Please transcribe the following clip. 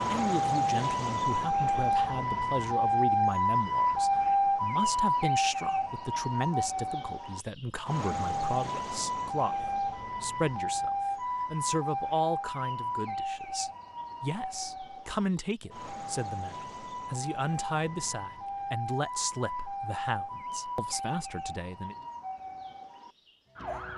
Any of you gentlemen who happen to have had the pleasure of reading my memoirs must have been struck with the tremendous difficulties that encumbered my progress. Cloth, spread yourself, and serve up all kind of good dishes. Yes, come and take it, said the man, as he untied the sack and let slip the hounds. It's faster today than it